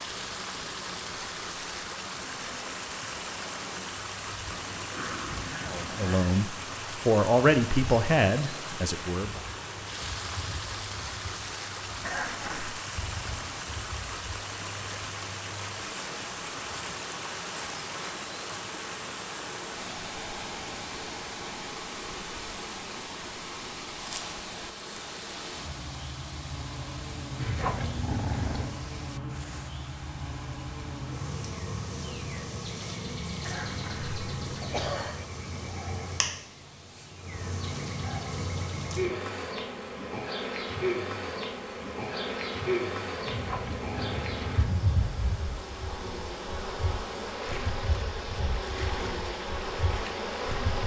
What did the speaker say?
alone, for already people had, as it were,